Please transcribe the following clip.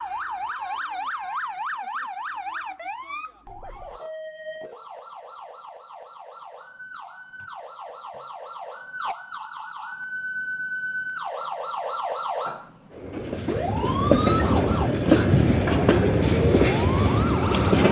(no speech)